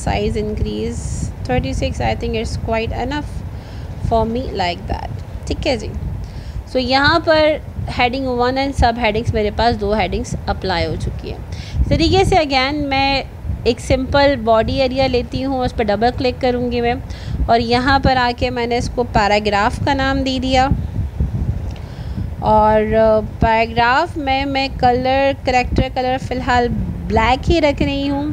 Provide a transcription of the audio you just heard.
size increase 36, I think it's quite enough for me like that. ठीक है जी. सो यहाँ पर हेडिंग 1 एंड सब हेडिंग्स मेरे पास 2 हेडिंग्स अप्लाई हो चुकी है. इस तरीके से अगैन मैं एक सिंपल बॉडी एरिया लेती हूँ, उस पर डबल क्लिक करूँगी मैं, और यहाँ पर आके मैंने इसको पैराग्राफ का नाम दे दिया. और पैराग्राफ में मैं कलर करेक्टर कलर फ़िलहाल ब्लैक ही रख रही हूँ.